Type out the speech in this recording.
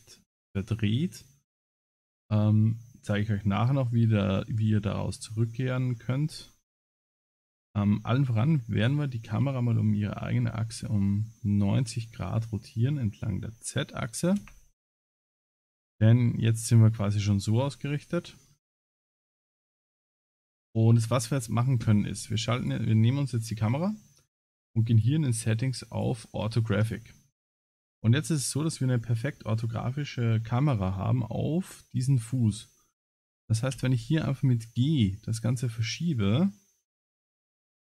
verdreht. Zeige ich euch nachher noch, wie ihr daraus zurückkehren könnt. Allen voran werden wir die Kamera mal um ihre eigene Achse um 90 Grad rotieren entlang der Z-Achse. Denn jetzt sind wir quasi schon so ausgerichtet. Und was wir jetzt machen können ist, wir nehmen uns jetzt die Kamera und gehen hier in den Settings auf Orthographic. Und jetzt ist es so, dass wir eine perfekt orthografische Kamera haben auf diesen Fuß. Das heißt, wenn ich hier einfach mit G das Ganze verschiebe,